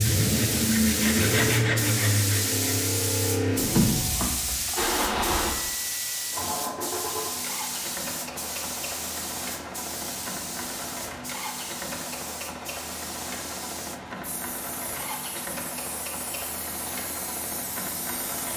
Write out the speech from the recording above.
(no speech)